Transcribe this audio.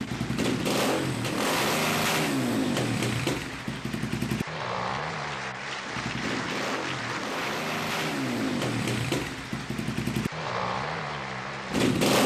(no speech)